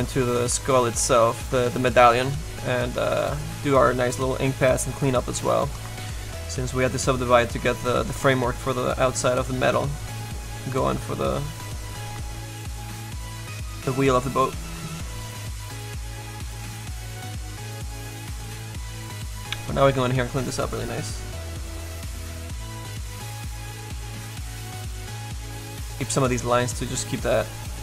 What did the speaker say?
into the skull itself, the medallion, and do our nice little ink pads and clean up as well, since we had to subdivide to get the framework for the outside of the metal going for the wheel of the boat. But now we can go in here and clean this up really nice. Keep some of these lines to just keep that